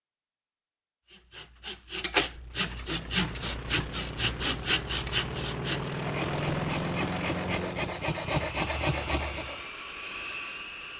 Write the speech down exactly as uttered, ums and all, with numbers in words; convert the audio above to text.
(no speech)